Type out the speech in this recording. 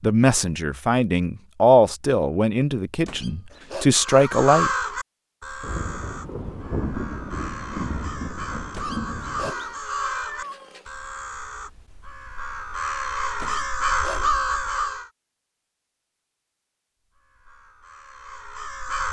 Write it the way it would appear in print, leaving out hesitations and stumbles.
The messenger, finding all still, went into the kitchen to strike a light.